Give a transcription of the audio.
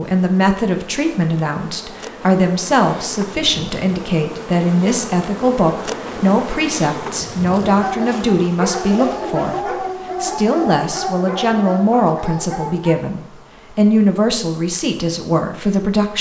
and the method of treatment announced are themselves sufficient to indicate that in this ethical book no precepts, no doctrine of duty must be looked for. Still less will a general moral principle be given, an universal receipt, as it were, for the production